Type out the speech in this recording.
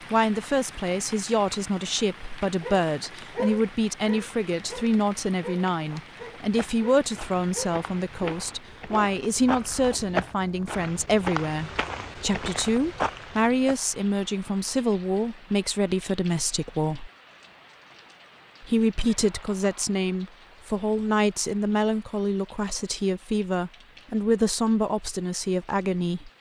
Why, in the first place, his yacht is not a ship, but a bird, and he would beat any frigate 3 knots in every 9. And if he were to throw himself on the coast, why, is he not certain of finding friends everywhere? Chapter 2. Marius, emerging from civil war, makes ready for domestic war. He repeated Cosette's name for whole nights in the melancholy loquacity of fever, and with the sombre obstinacy of agony.